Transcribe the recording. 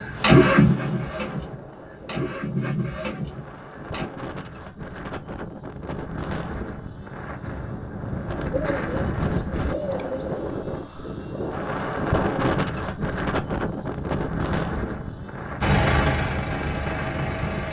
(no speech)